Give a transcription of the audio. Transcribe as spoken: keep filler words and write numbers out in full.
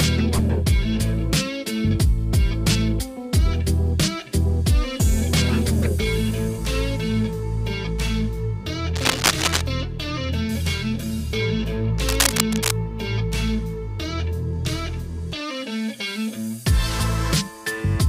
(no speech)